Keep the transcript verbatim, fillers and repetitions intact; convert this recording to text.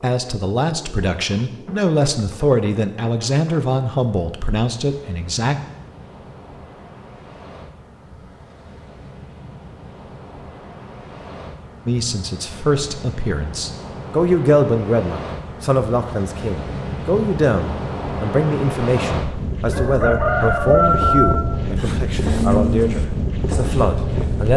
As to the last production, no less an authority than Alexander von Humboldt pronounced it an exact since its first appearance. Go you Gelban Gredlock, son of Lochlan's king, go you down, and bring me information as to whether her former hue and complexion are on Deirdre. It's the flood, and